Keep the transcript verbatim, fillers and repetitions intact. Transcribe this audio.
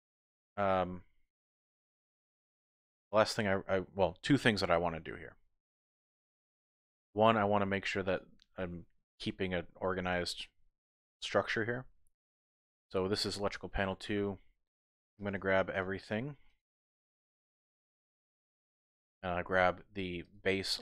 Um, last thing I, I, well, two things that I want to do here. One, I want to make sure that I'm keeping an organized structure here. So this is electrical panel two. I'm going to grab everything. Uh, grab the base